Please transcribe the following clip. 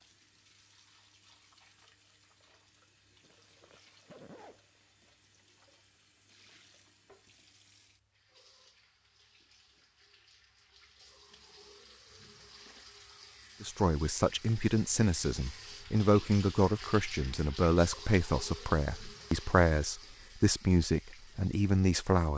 Destroy with such impudent cynicism, invoking the God of Christians in a burlesque pathos of prayer. These prayers, this music, and even these flowers